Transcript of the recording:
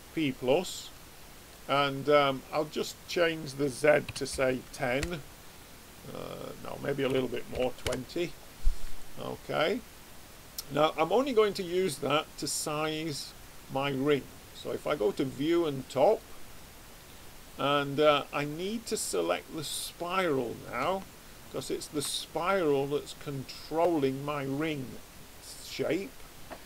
P+, and I'll just change the Z to say 10. No, maybe a little bit more, 20. Okay. Now I'm only going to use that to size my ring. So if I go to View and Top, and I need to select the spiral now, because it's the spiral that's controlling my ring shape.